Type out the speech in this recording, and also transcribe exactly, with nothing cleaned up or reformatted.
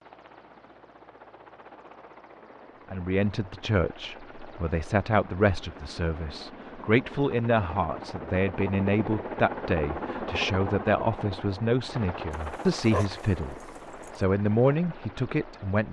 and re-entered the church, where they sat out the rest of the service, grateful in their hearts that they had been enabled that day to show that their office was no sinecure, to see his fiddle. So in the morning he took it and went